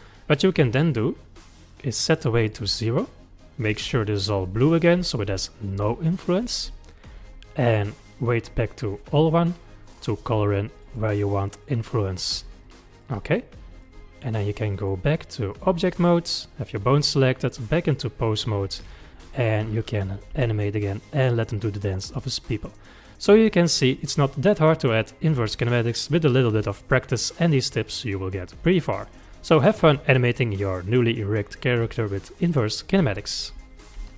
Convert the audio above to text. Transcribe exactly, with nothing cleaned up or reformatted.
What you can then do is set the weight to zero, make sure this is all blue again so it has no influence, and weight back to all one to color in where you want influence. Okay, and then you can go back to object mode, have your bones selected, back into pose mode, and you can animate again and let them do the dance of his people. So you can see it's not that hard to add inverse kinematics. With a little bit of practice and these tips you will get pretty far. So have fun animating your newly erect character with inverse kinematics.